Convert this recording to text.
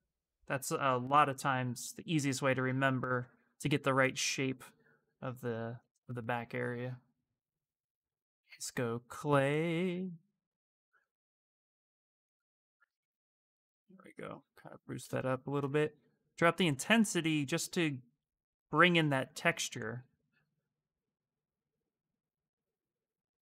That's a lot of times the easiest way to remember to get the right shape of the back area. Let's go clay. There we go. Kind of boost that up a little bit. Drop the intensity just to bring in that texture.